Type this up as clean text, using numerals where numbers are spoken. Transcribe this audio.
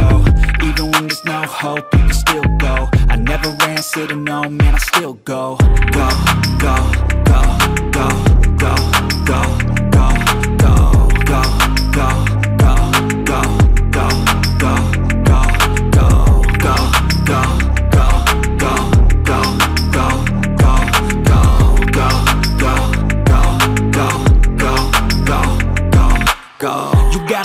go. Even when there's no hope, you can still go. I never answer to no, man, I still go. Go, go, go, go, go, go, go, go, go, go, go, go, go, go, go, go, go, go, go, go, go, go, go, go, go, go, go, go, go, go, go. You got